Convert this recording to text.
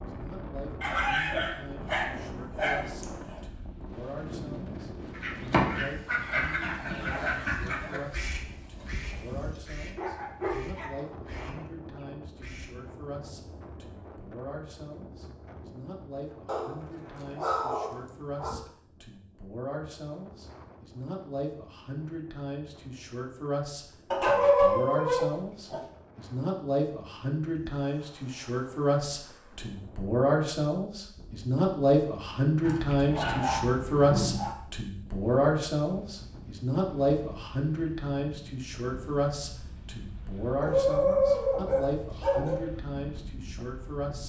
Somewhat light medium head, short breast, large nose, medium light medium eye, short breast, large nose, somewhat light 100 times too short for us to bore ourselves, somewhat light 100 times too short for us to bore ourselves. Is not life 100 times too short for us to bore ourselves? Is not life 100 times too short for us to bore ourselves? Is not life 100 times too short for us to bore ourselves? Is not life 100 times too short for us to bore ourselves? Not life 100 times too short for us